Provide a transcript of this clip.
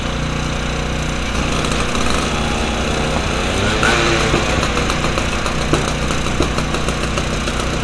(no speech)